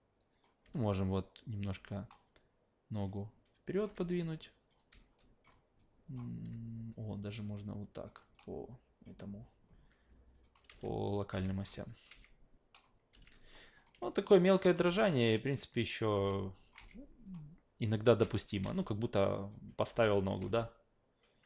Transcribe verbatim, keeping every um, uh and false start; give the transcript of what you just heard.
Можем вот немножко ногу вперед подвинуть. О, даже можно вот так по этому, по локальным осям. Вот такое мелкое дрожание, в принципе, еще иногда допустимо. Ну, как будто поставил ногу, да?